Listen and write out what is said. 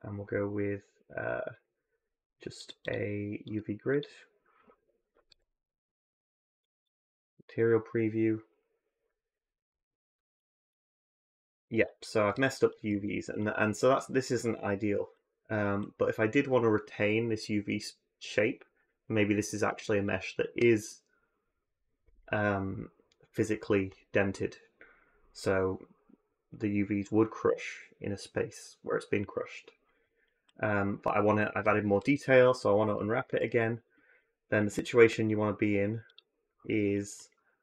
and we'll go with just a UV grid. Material preview. Yeah, so I've messed up the UVs, and so this isn't ideal. But if I did want to retain this UV shape, maybe this is actually a mesh that is physically dented, so the UVs would crush in a space where it's been crushed. But I've added more detail, so I want to unwrap it again. Then the situation you want to be in is